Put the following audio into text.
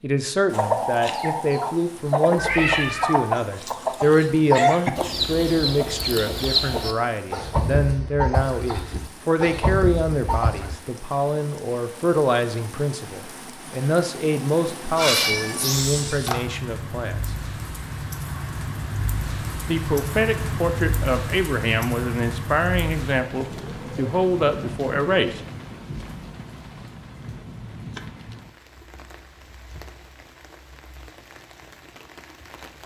It is certain that if they flew from one species to another, there would be a much greater mixture of different varieties than there now is, for they carry on their bodies the pollen or fertilizing principle, and thus aid most powerfully in the impregnation of plants. The prophetic portrait of Abraham was an inspiring example to hold up before a race.